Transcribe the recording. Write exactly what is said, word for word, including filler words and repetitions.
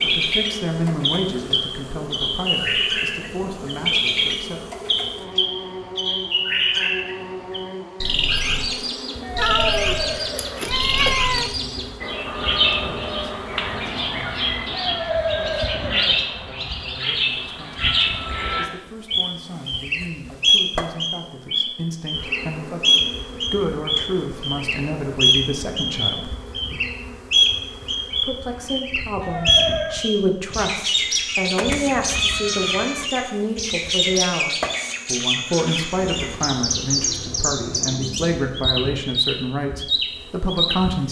To fix their minimum wages is to compel the proprietor, is to force the masses to accept. Is the firstborn son the union of two opposing faculties, instinct and reflection. Good or truth must inevitably be the second child. Perplexing problems she would trust, and only ask to see the one step needful for the hour. For in spite of the clamors of interested parties and the flagrant violation of certain rights, the public conscience